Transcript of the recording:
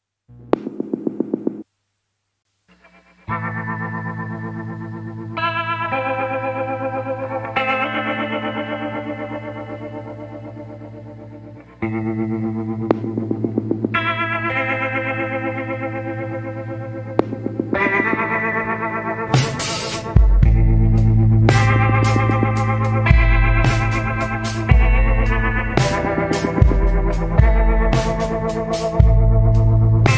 (no speech)